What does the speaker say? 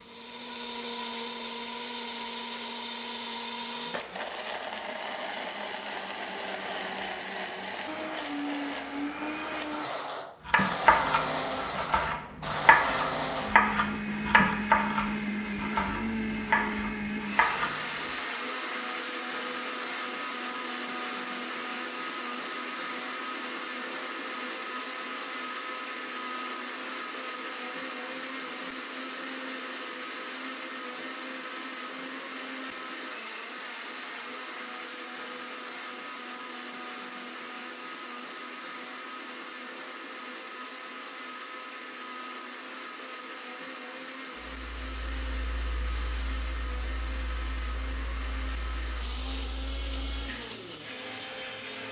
(no speech)